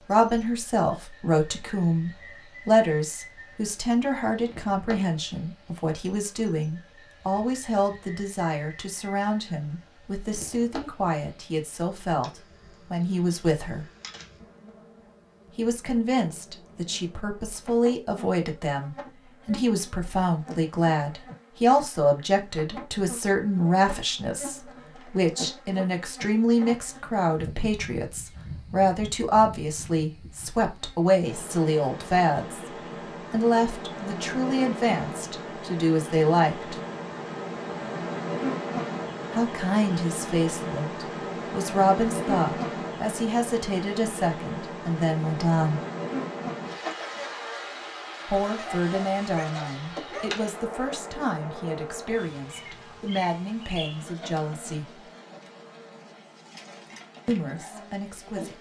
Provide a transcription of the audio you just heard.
Robin herself wrote to Coombe letters whose tender-hearted comprehension of what he was doing always held the desire to surround him with the soothing quiet he had so felt when he was with her. He was convinced that she purposefully avoided them, and he was profoundly glad. He also objected to a certain raffishness, which, in an extremely mixed crowd of patriots, rather too obviously swept away silly old fads, and left the truly advanced to do as they liked. How kind his face looked, was Robin's thought as he hesitated a second and then went on. Poor Ferdinand Armine. It was the first time he had experienced the maddening pangs of jealousy. Humorous and exquisite